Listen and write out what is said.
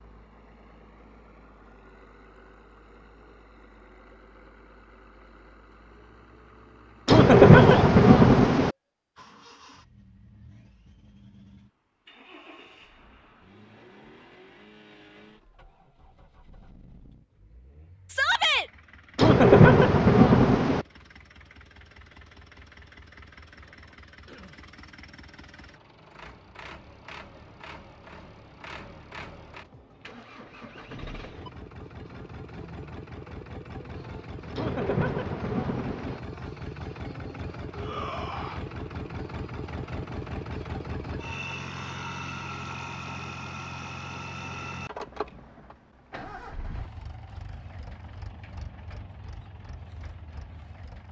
Stop it!